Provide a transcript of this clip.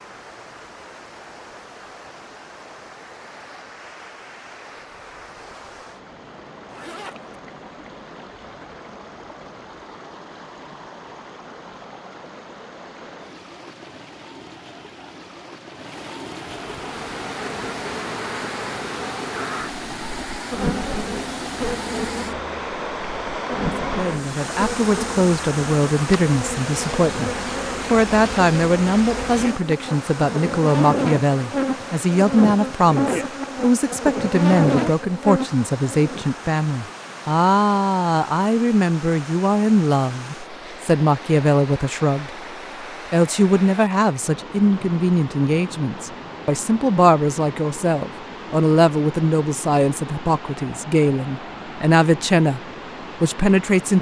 That afterwards closed on the world in bitterness and disappointment. For at that time there were none but pleasant predictions about Niccolo Machiavelli as a young man of promise who was expected to mend the broken fortunes of his ancient family. "Ah, I remember you are in love," said Machiavelli with a shrug. "Else you would never have such inconvenient engagements by simple barbers like yourself, on a level with the noble science of Hippocrates, Galen, and Avicenna, which penetrates into